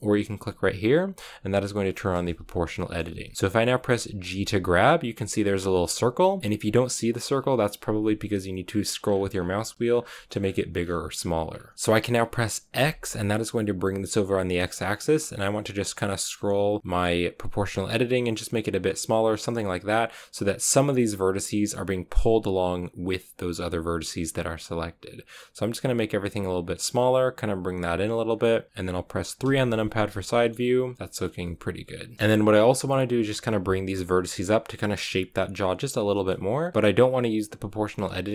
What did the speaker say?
or you can click right here, and that is going to turn on the proportional editing. So if I now press G to grab, you can see there's a little circle, and if you don't see the circle, that's probably because you need to scroll with your mouse wheel to make it bigger or smaller. So I can now press X, and that is going to bring this over on the X-axis, and I want to just kind of scroll my proportional editing and just make it a bit smaller, something like that, so that some of these vertices are being pulled along with those other vertices that are selected. So I'm just going to make everything a little bit smaller, kind of bring that in a little bit, and then I'll press 3 on the numpad for side view. That's looking pretty good. And then what I also want to do is just kind of bring these vertices up to kind of shape that jaw just a little bit more, but I don't want to use the proportional editing